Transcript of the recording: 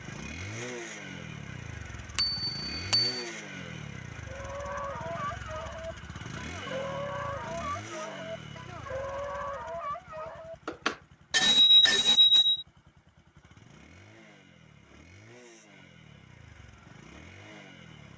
(no speech)